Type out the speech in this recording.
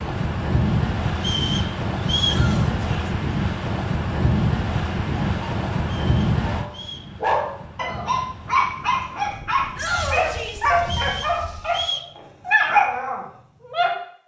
Oh, jeez.